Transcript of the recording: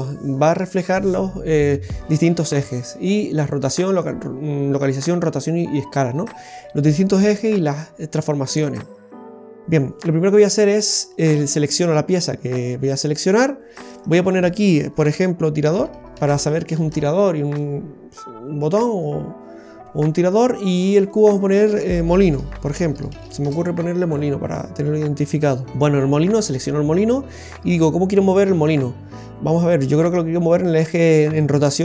va a reflejar los distintos ejes y la rotación, localización, rotación y escala, ¿no? Los distintos ejes y las transformaciones. Bien, lo primero que voy a hacer es selecciono la pieza que voy a seleccionar. Voy a poner aquí, por ejemplo, tirador, para saber que es un tirador y un botón o un tirador. Y el cubo vamos a poner molino, por ejemplo. Se me ocurre ponerle molino para tenerlo identificado. Bueno, el molino, selecciono el molino y digo, ¿cómo quiero mover el molino? Vamos a ver, yo creo que lo quiero mover en el eje en rotación